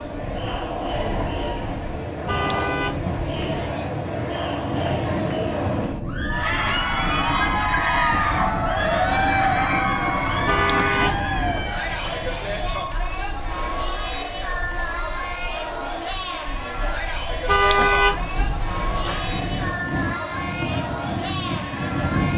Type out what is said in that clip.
(no speech)